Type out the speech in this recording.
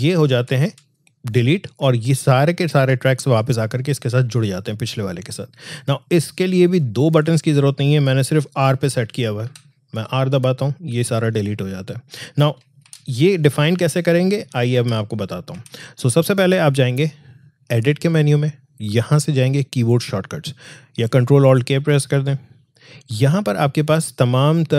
ये हो जाते हैं डिलीट और ये सारे के सारे ट्रैक्स वापस आकर के इसके साथ जुड़ जाते हैं पिछले वाले के साथ। नाउ इसके लिए भी 2 बटन्स की ज़रूरत नहीं है, मैंने सिर्फ R पे सेट किया हुआ है। मैं R दबाता हूँ, ये सारा डिलीट हो जाता है। नाउ ये डिफ़ाइन कैसे करेंगे आइए अब मैं आपको बताता हूँ। सो सबसे पहले आप जाएंगे एडिट के मेन्यू में, यहाँ से जाएंगे कीबोर्ड शॉर्टकट्स या Ctrl Alt K प्रेस कर दें। यहाँ पर आपके पास तमाम